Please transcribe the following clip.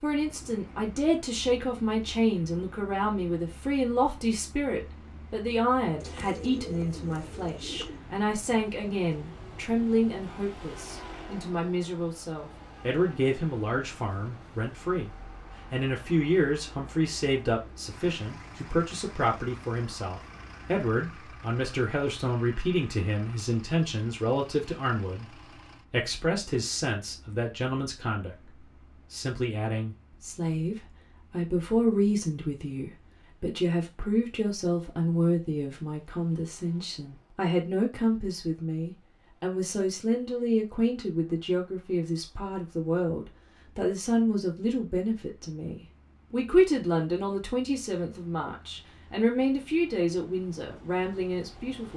For an instant I dared to shake off my chains and look around me with a free and lofty spirit, but the iron had eaten into my flesh, and I sank again, trembling and hopeless, into my miserable self. Edward gave him a large farm, rent-free, and in a few years Humphrey saved up sufficient to purchase a property for himself. Edward, on Mr. Heatherstone repeating to him his intentions relative to Arnwood, expressed his sense of that gentleman's conduct, simply adding, "Slave, I before reasoned with you, but you have proved yourself unworthy of my condescension. I had no compass with me, and was so slenderly acquainted with the geography of this part of the world, that the sun was of little benefit to me." We quitted London on the 27th of March, and remained a few days at Windsor, rambling in its beautiful